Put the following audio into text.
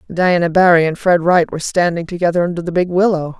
Diana Barry and Fred Wright were standing together under the big willow.